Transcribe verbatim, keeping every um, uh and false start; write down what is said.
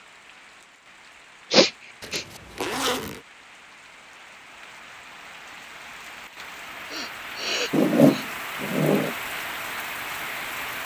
(no speech)